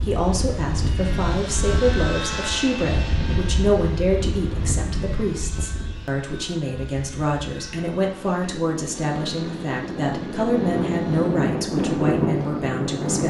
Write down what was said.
He also asked for 5 sacred loaves of shewbread, which no one dared to eat except the priests. Which he made against Rogers, and it went far towards establishing the fact that colored men had no rights which white men were bound to respect.